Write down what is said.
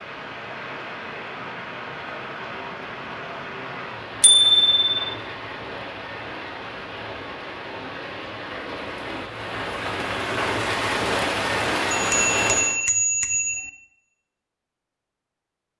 (no speech)